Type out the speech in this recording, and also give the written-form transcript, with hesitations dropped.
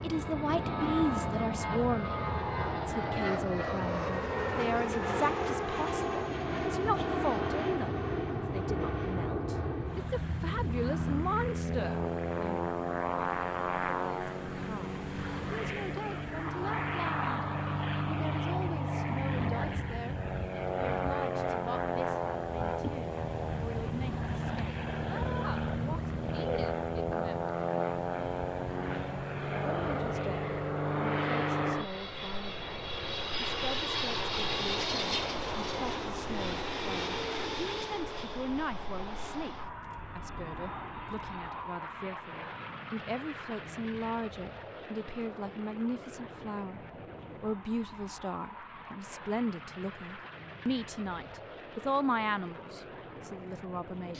It is the white bees that are swarming, said Kay's old grandmother. They are as exact as possible. There's not a fault in them, if they did not melt. It's a fabulous monster, Grandfather Frog said calmly. There's no doubt going to Lapland, for there is always snow and ice there. We're obliged to lock this little thing too, or it would make a mistake. Ah, what is it, Mary? When the winter was done, and the flakes of snow were flying about, he spread the stilts of his blue coat and tapped the snow with the thumb. "Do you intend to keep your knife while you sleep?" asked Gerda, looking at it rather fearfully. And every flake seemed larger and appeared like a magnificent flower or a beautiful star. It was splendid to look at. "Me to-night, with all my animals," said the little robber maiden.